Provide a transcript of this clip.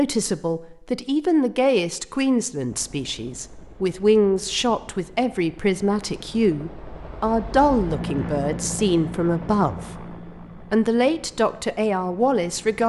Noticeable that even the gayest Queensland species, with wings shot with every prismatic hue, are dull-looking birds seen from above. And the late Dr. A.R. Wallace regarded